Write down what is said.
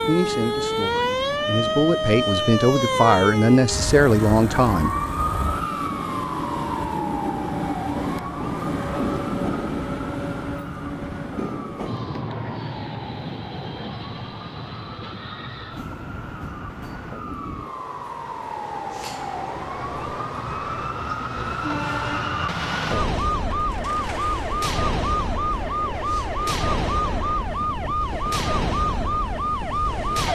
finished the story, and his bullet pate was bent over the fire an unnecessarily long time.